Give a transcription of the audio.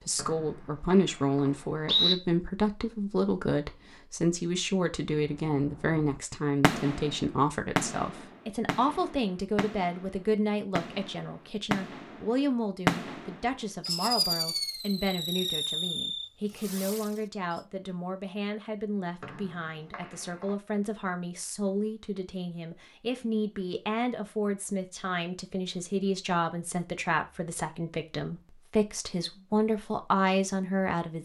To scold or punish Roland for it would have been productive of little good, since he was sure to do it again the very next time the temptation offered itself. It's an awful thing to go to bed with a goodnight look at General Kitchener, William Muldoon, the Duchess of Marlborough, and Benvenuto Cellini. He could no longer doubt that de Morbihan had been left behind at the Circle of Friends of Harmony solely to detain him, if need be, and afford Smith time to finish his hideous job and set the trap for the second victim. Fixed his wonderful eyes on her out of his